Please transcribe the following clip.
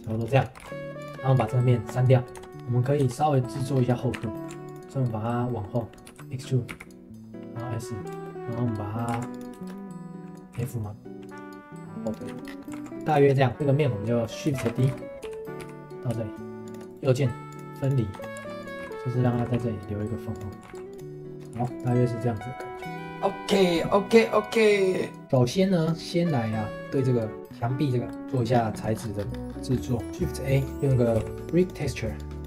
差不多这样。然后把这个面删掉，我们可以稍微制作一下厚度，所以我们把它往后 extrude， 然后 S， 然后我们把它 F 嘛，然后大约这样，这个面我们就 Shift D 到这里，右键分离，就是让它在这里留一个缝缝。好，大约是这样子的感觉。OK。首先呢，先来对这个墙壁这个做一下材质的制作。Shift A 用个 Brick Texture，